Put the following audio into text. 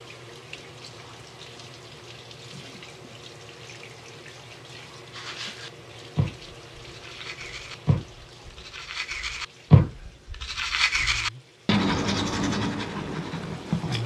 (no speech)